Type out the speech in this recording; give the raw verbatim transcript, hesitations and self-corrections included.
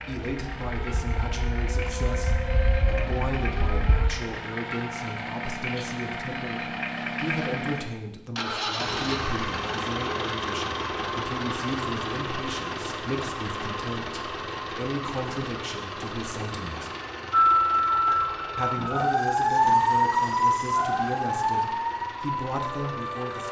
elated by this imaginary success, and blinded by a natural arrogance and obstinacy of temper, he had entertained the most lofty opinion of his own erudition, and he received with impatience, mixed with contempt, any contradiction to his sentiment. Having ordered Elizabeth and her accomplices to be arrested, he brought them before the